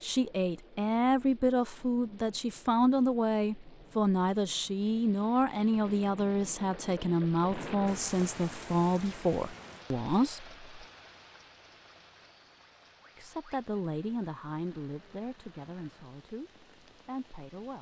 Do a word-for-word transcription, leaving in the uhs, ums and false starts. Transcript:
She ate every bit of food that she found on the way, for neither she nor any of the others had taken a mouthful since the fall before. Was except that the lady and the hind lived there together in solitude and paid her well.